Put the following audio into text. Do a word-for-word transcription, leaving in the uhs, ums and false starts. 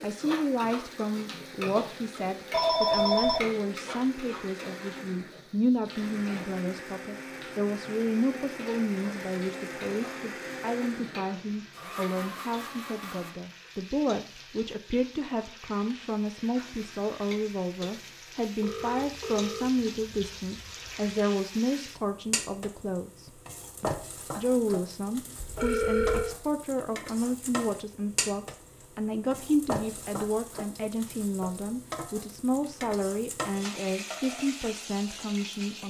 I see realized from what he said that unless there were some papers of which we knew nothing in my brother's pocket, there was really no possible means by which the police could identify him or learn how he had got there. The bullet, which appeared to have come from a small pistol or revolver, had been fired from some little distance, as there was no scorching of the clothes. Joe Wilson, who is an exporter of American watches and clocks, and I got him to give Edwards an agency in London with a small salary and a fifteen percent commission on